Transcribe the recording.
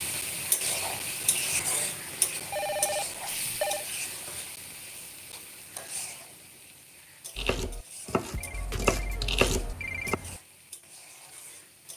(no speech)